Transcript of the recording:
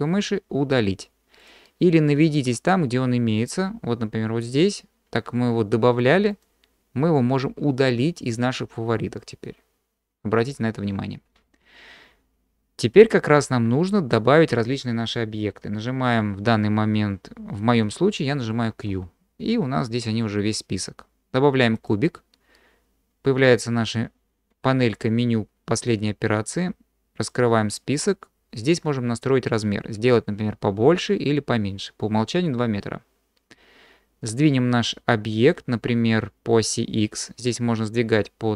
кнопкой мыши «Удалить». Или наведитесь там, где он имеется. Вот, например, вот здесь. Так мы его добавляли. Мы его можем удалить из наших фаворитов теперь. Обратите на это внимание. Теперь как раз нам нужно добавить различные наши объекты. Нажимаем в данный момент, в моем случае я нажимаю Q. И у нас здесь они уже весь список. Добавляем кубик. Появляется наша панелька меню последней операции. Раскрываем список. Здесь можем настроить размер. Сделать, например, побольше или поменьше. По умолчанию 2 метра. Сдвинем наш объект, например, по оси X. Здесь можно сдвигать по